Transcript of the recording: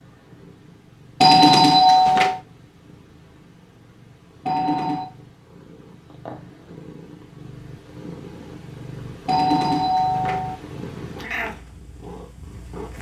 (no speech)